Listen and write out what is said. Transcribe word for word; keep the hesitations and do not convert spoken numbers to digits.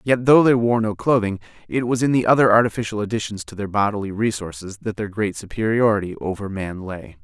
Yet though they wore no clothing, it was in the other artificial additions to their bodily resources that their great superiority over man lay.